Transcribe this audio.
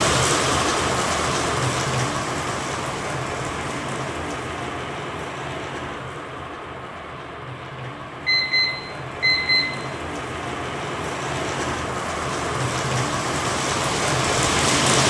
(no speech)